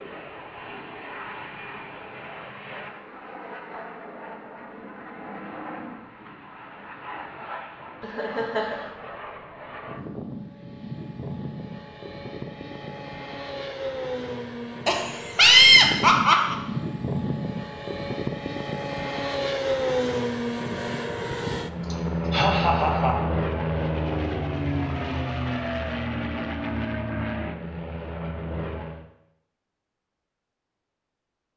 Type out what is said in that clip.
Ha ha ha ha.